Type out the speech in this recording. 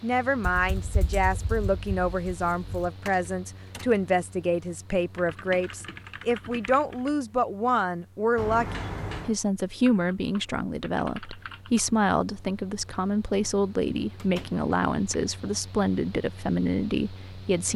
"Never mind," said Jasper, looking over his armful of presents to investigate his paper of grapes. "If we don't lose but one, we're lucky." His sense of humor being strongly developed, he smiled to think of this commonplace old lady making allowances for the splendid bit of femininity he had seen